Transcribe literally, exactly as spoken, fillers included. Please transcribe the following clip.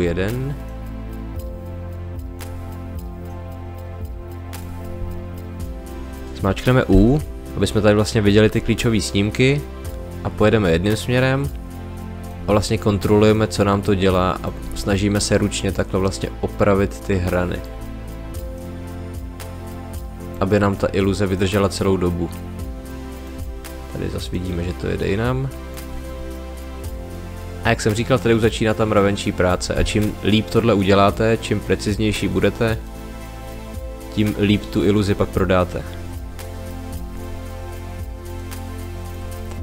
Jeden. Zmáčkneme U, aby jsme tady vlastně viděli ty klíčové snímky a pojedeme jedním směrem a vlastně kontrolujeme, co nám to dělá a snažíme se ručně takhle vlastně opravit ty hrany, aby nám ta iluze vydržela celou dobu. Tady zase vidíme, že to jede jinam. A jak jsem říkal, tady už začíná ta mravenčí práce a čím líp tohle uděláte, čím preciznější budete, tím líp tu iluzi pak prodáte.